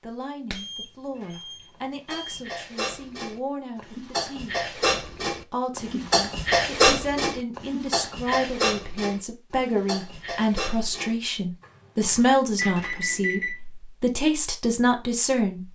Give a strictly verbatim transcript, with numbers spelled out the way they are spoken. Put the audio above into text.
The lining, the floor, and the axle-tree seemed worn out with fatigue. Altogether it presented an indescribable appearance of beggary and prostration. The smell does not perceive, the taste does not discern.